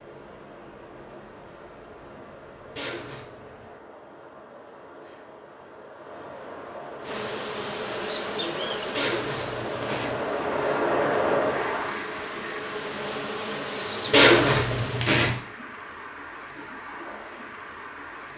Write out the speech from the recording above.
(no speech)